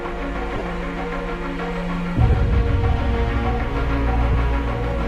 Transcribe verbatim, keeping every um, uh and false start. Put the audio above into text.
(no speech)